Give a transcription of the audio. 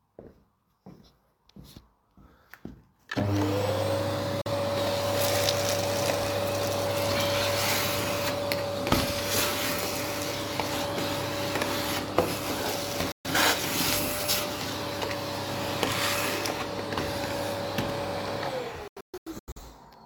(no speech)